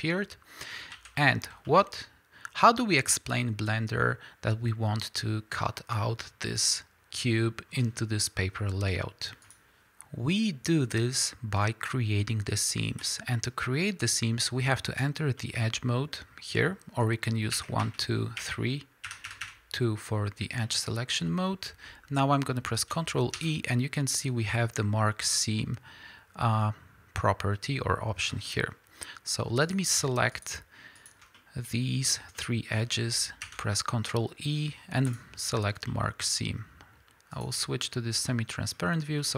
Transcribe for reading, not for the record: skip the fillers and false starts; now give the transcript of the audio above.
appeared. And how do we explain Blender that we want to cut out this cube into this paper layout? We do this by creating the seams, and to create the seams we have to enter the edge mode here, or we can use 1, 2, 3, 2 for the edge selection mode. Now I'm going to press Ctrl E, and you can see we have the mark seam property or option here. So let me select these 3 edges, press Ctrl E and select mark seam. I will switch to this semi-transparent view so